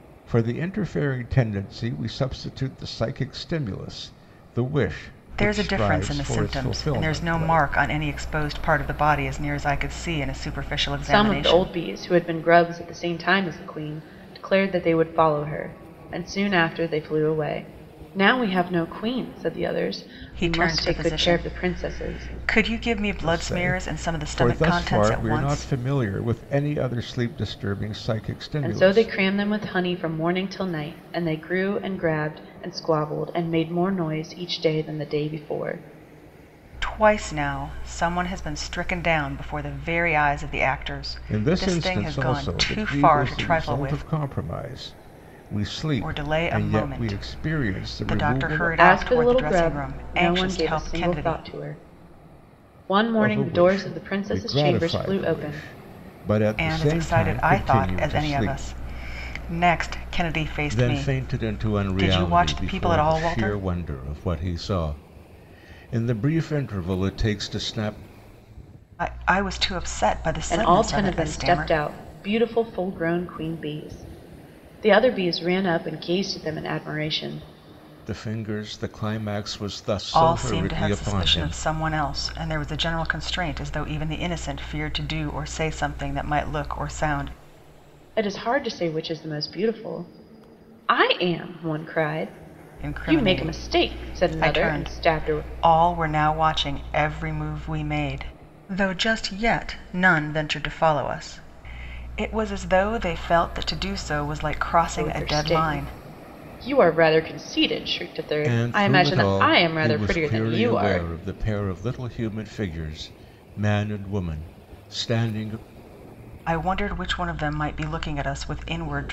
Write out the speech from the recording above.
For the interfering tendency, we substitute the psychic stimulus, the wish. There's a difference in the symptoms, and there's no mark on any exposed part of the body as near as I could see in a superficial examination. Some of the old bees, who had been grubs at the same time as the queen, declared that they would follow her, and soon after they flew away. Now we have no queen, said the others. He turned to the physician. We must take good care of the princesses. Could you give me blood smears and some of the stomach contents at once? For thus far, we are not familiar with any other sleep-disturbing psychic stimulus. And so they crammed them with honey from morning till night, and they grew and grabbed and squabbled and made more noise each day than the day before. Twice now, someone has been stricken down before the very eyes of the actors. In this thing has gone too far to trifle with. Of compromise. We sleep, or delay a and moment. Yet we experience the doctor hurried off toward the dressing room, anxious to help Kennedy. To her. One morning, the doors of the princess's chambers flew open, but at the same excited time, I thought as any of us. Next, Kennedy faced me. Then fainted into unreality. Did you watch the people at all, Walter? Sheer wonder of what he saw. In the brief interval it takes to snap. I was too upset by the suddenness. And all 10 of them stepped out, beautiful, full-grown queen bees. The other bees ran up and gazed at them in admiration. The fingers, the climax was thus so all seemed to have suspicion of someone else, and there was a general constraint as though even the innocent feared to do or say something that might look or sound. It is hard to say which is the most beautiful. I am, one cried. You make a mistake, said another, and stabbed her. All were now watching every move we made, though just yet none ventured to follow us. It was as though they felt that to do so was like crossing a dead line. You are rather conceited, shrieked a third. I imagine that I am rather prettier than you are. Aware of the pair of little human figures, man and woman, standing. I wondered which one of them might be looking at us with inward